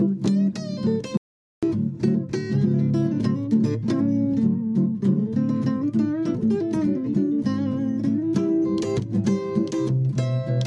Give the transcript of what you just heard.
(no speech)